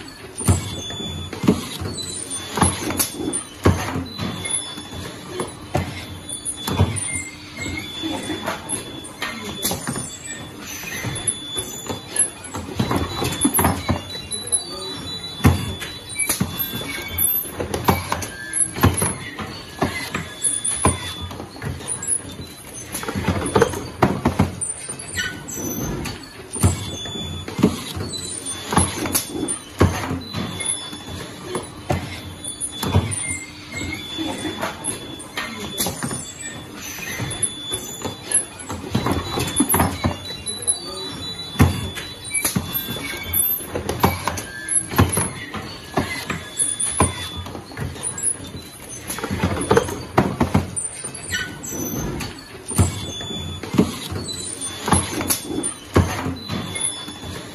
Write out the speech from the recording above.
(no speech)